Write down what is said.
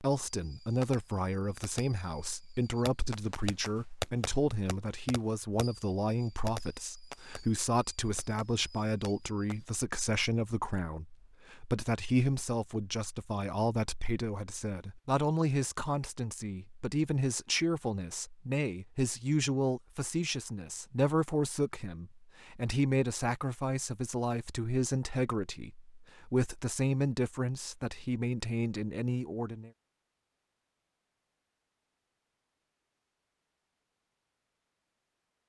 Elston, another friar of the same house, interrupted the preacher and told him that he was one of the lying prophets, who sought to establish by adultery the succession of the crown, but that he himself would justify all that Peto had said. Not only his constancy, but even his cheerfulness, nay, his usual facetiousness, never forsook him, and he made a sacrifice of his life to his integrity, with the same indifference that he maintained in any ordinary.